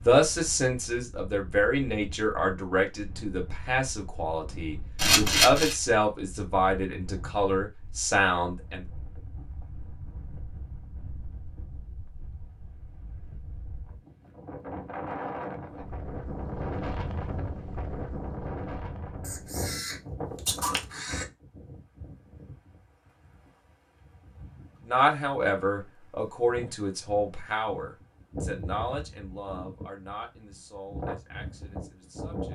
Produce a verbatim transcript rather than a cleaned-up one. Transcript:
Thus, the senses of their very nature are directed to the passive quality, which of itself is divided into color, sound, and not, however, according to its whole power. That knowledge and love are not in the soul as accidents in its subject.